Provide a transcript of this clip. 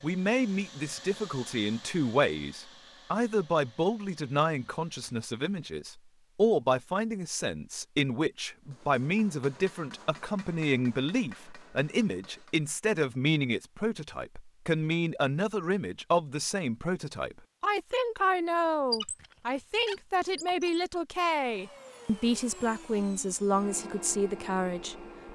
We may meet this difficulty in two ways, either by boldly denying consciousness of images, or by finding a sense in which, by means of a different accompanying belief, an image, instead of meaning its prototype, can mean another image of the same prototype. I think I know. I think that it may be little Kay. He beat his black wings as long as he could see the carriage,